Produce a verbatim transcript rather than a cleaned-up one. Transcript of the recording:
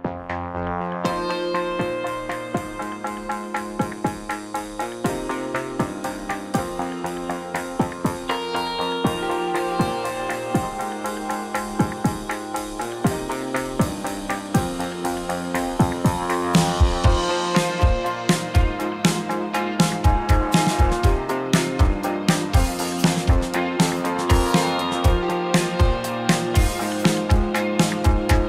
(no speech)